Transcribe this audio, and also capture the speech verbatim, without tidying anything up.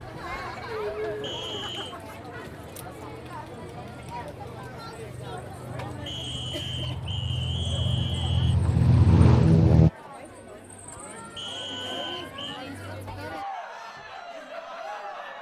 (no speech)